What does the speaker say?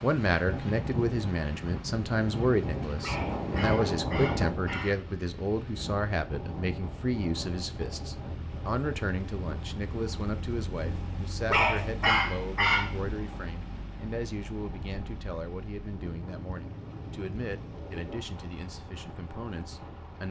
One matter connected with his management sometimes worried Nicholas, and that was his quick temper together with his old hussar habit of making free use of his fists. On returning to lunch, Nicholas went up to his wife, who sat with her head bent low over her embroidery frame, and as usual began to tell her what he had been doing that morning. To admit, in addition to the insufficient components,